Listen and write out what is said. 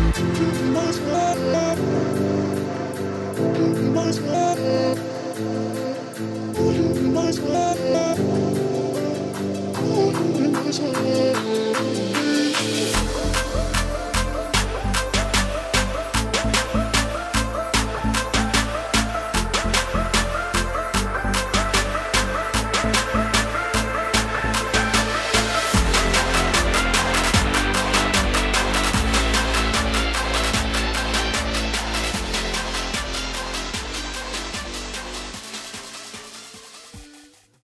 (no speech)